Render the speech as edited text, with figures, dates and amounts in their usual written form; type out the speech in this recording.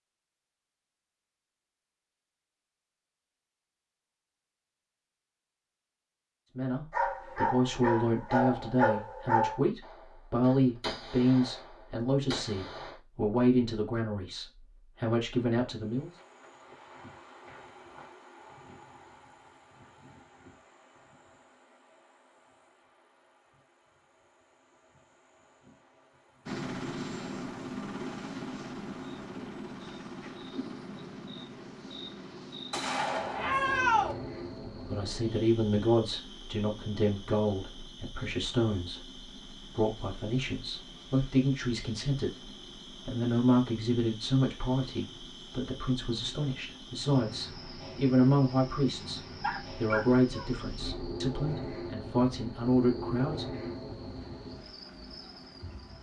Manner, the voice will learn day after day how much wheat, barley, beans and lotus seed were weighed into the granaries, how much given out to the mills. But I see that even the gods do not condemn gold and precious stones brought by Phoenicians. Both dignitaries consented, and the nomarch exhibited so much piety that the prince was astonished. Besides, even among high priests, there are grades of difference, disciplined and fights in unordered crowds